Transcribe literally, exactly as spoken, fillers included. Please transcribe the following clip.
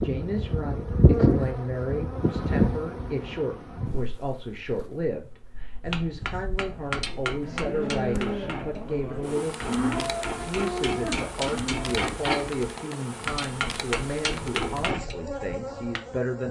Jane is right, exclaimed Mary, whose temper, if short, was also short-lived, and whose kindly heart always set her right if she but gave it a little time. Uses it to argue the equality of humankind to a man who honestly thinks he is better than